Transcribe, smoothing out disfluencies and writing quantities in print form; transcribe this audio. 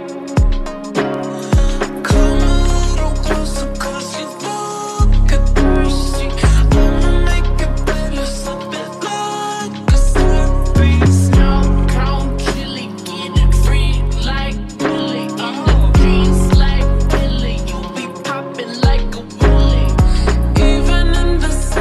(no speech)